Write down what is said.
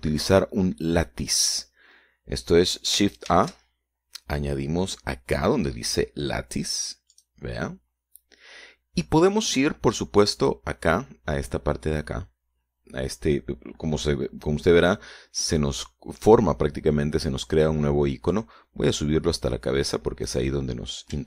utilizar un látiz. Esto es Shift A. Añadimos acá donde dice látiz. Vea. Y podemos ir, por supuesto, acá, a esta parte de acá. Como usted verá, se nos forma prácticamente, se nos crea un nuevo icono. Voy a subirlo hasta la cabeza porque es ahí donde nos